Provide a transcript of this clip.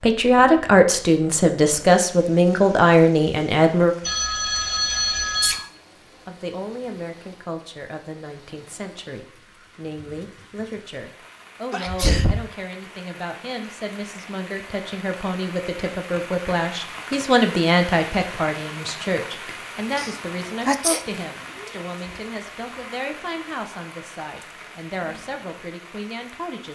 Patriotic art students have discussed with mingled irony and admiration of the only American culture of the 19th century, namely literature. "Oh no, I don't care anything about him," said Mrs. Munger, touching her pony with the tip of her whiplash. "He's one of the anti-peck party in his church, and that is the reason I spoke to him. Mr. Wilmington has built a very fine house on this side, and there are several pretty Queen Anne cottages